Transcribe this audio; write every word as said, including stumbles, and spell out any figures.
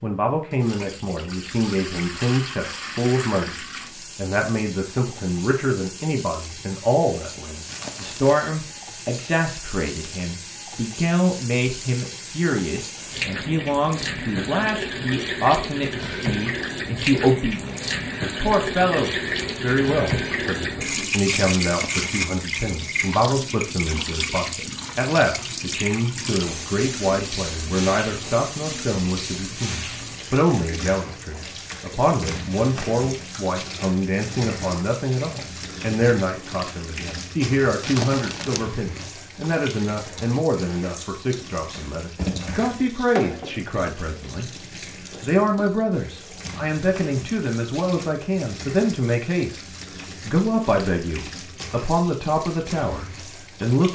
When Babo came the next morning, the king gave him ten chests full of money, and that made the simpleton richer than anybody in all that land. The storm exasperated him. The gale made him furious, and he longed to lash the obstinate sea into obedience. The poor fellow! Very well, said the king, and he counted out for two hundred pennies, and Babo slipped them into his pocket. At last, the king stood in a great wide plain, where neither stock nor stone was to be seen, but only a gallows tree, upon which one poor wight hung dancing upon nothing at all. And their knight caught them again. See, here are two hundred silver pennies, and that is enough, and more than enough, for six drops of medicine. God be praised, she cried presently. They are my brothers. I am beckoning to them as well as I can, for them to make haste. Go up, I beg you, upon the top of the tower, and look